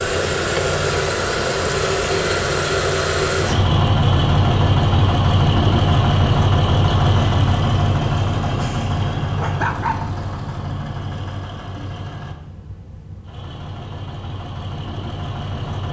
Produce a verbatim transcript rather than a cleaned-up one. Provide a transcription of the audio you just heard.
(no speech)